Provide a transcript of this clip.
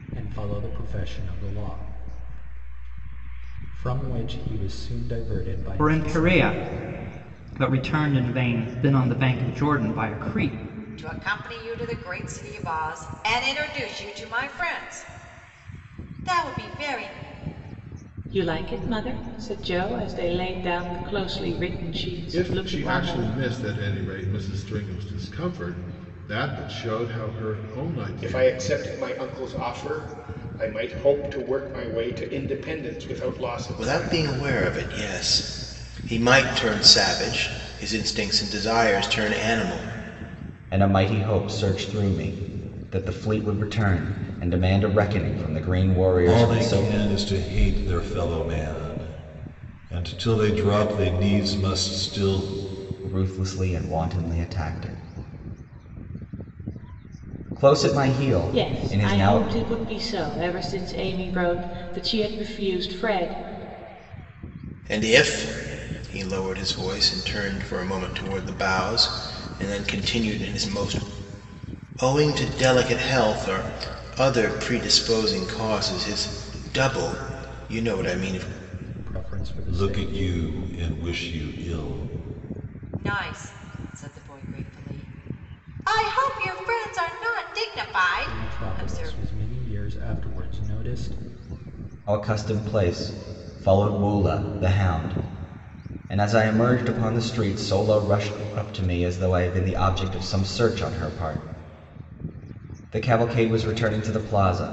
and follow the profession of the law, from which he was soon diverted by... Were in Perea, but returned in vain, then on the bank of Jordan via Crete, to accompany you to the great city of Oz and introduce you to my friends. That would be very... You like it, Mother? Said Joe as they laid down the closely written sheets. If she actually missed, at any rate, Mrs. Stringham's discomfort, that showed how her own idea... If I accepted my uncle's offer, I might hope to work my way to independence without loss of... Without being aware of it, yes. He might turn savage, his instincts and desires turn animal. And a mighty hope surged through me, that the fleet would return and demand a reckoning from the green warriors. All they can is to hate their fellow man, and until they drop, they needs must still ruthlessly and wantonly attack it. Close at my heel. Yes, I hoped it would be so, ever since Amy wrote that she had refused Fred. And if, he lowered his voice and turned for a moment toward the bows, and then continued in his most, owing to delicate health or other predisposing causes, his double, you know what I mean, preference for the look at you and wish you ill. Nice, said the boy gratefully. I hope your friends are not dignified, observed. Was many years afterwards noticed. Our accustomed place followed Woola, the hound, and as I emerged upon the street, Sola rushed up to me as though I had been the object of some search on her part. The cavalcade was returning to the plaza.